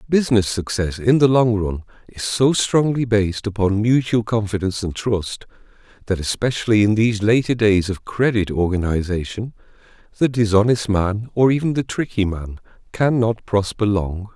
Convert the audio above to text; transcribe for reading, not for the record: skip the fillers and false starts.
Business success in the long run is so strongly based upon mutual confidence and trust that, especially in these later days of credit organization, the dishonest man or even the tricky man cannot prosper long.